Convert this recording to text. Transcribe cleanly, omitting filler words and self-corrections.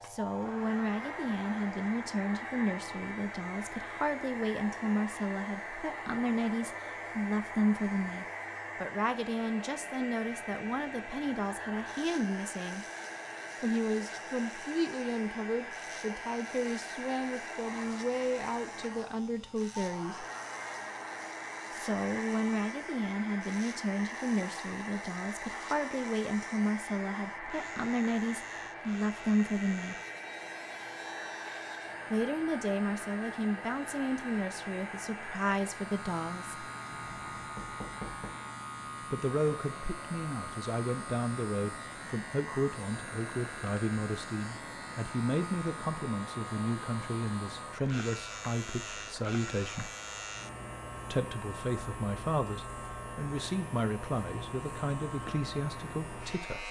So, when Raggedy Ann had been returned to the nursery, the dolls could hardly wait until Marcella had put on their nighties and left them for the night. But Raggedy Ann just then noticed that one of the penny dolls had a hand missing. When he was completely uncovered, the Tide Fairies swam with Freddie way out to the Undertow Fairies. So, when Raggedy Ann had been returned to the nursery, the dolls could hardly wait until Marcella had put on their nighties and left them for the night. Later in the day, Marcella came bouncing into the nursery with a surprise for the dolls. But the rogue had picked me out as I went down the road from Oakwood on to Oakwood, driving Modestine, and he made me the compliments of the new country in this tremulous, high-pitched salutation. Temptable faith of my father's, and received my replies with a kind of ecclesiastical titter.